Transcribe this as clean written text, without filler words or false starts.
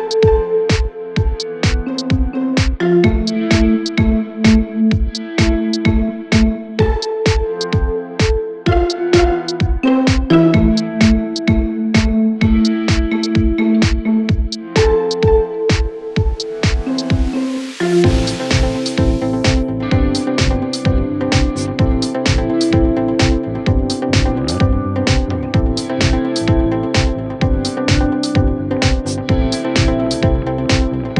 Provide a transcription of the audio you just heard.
(no speech)